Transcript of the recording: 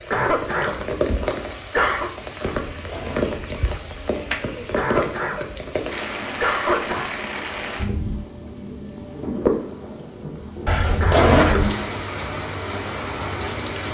(no speech)